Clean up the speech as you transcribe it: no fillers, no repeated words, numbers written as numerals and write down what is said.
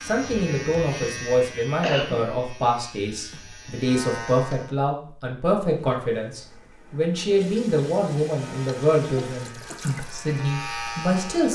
Something in the tone of his voice reminded her of past days, the days of perfect love and perfect confidence, when she had been the one woman in the world to him. Sydney, by still